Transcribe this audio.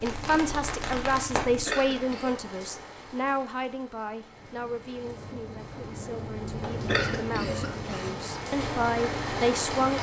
In fantastic arrases they swayed in front of us, now hiding by, now revealing through their pretty silver interweaving to the mouths of the caves. And 5, they swung